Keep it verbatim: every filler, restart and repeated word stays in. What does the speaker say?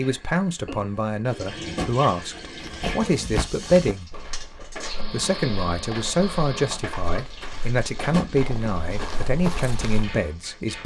He was pounced upon by another, who asked, "What is this but bedding?" The second writer was so far justified in that it cannot be denied that any planting in beds is